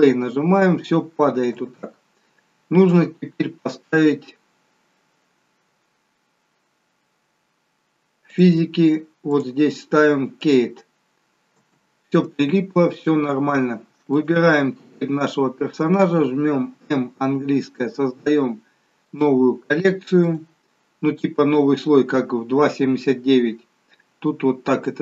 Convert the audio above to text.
play нажимаем, все падает вот так. Нужно теперь поставить физики, вот здесь ставим Kate. Все прилипло, все нормально. Выбираем теперь нашего персонажа, жмем М английское, создаем новую коллекцию. Ну типа новый слой, как в 2.79. Тут вот так это